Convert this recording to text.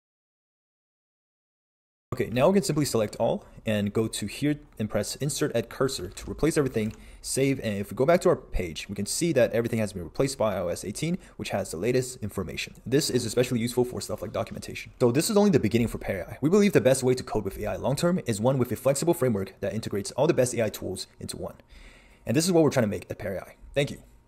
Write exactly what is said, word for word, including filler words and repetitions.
Okay, now we can simply select all and go to here and press insert add cursor to replace everything, save, and if we go back to our page, we can see that everything has been replaced by i O S eighteen, which has the latest information. This is especially useful for stuff like documentation. So this is only the beginning for Pair A I. We believe the best way to code with A I long-term is one with a flexible framework that integrates all the best A I tools into one. And this is what we're trying to make at Pair A I. Thank you.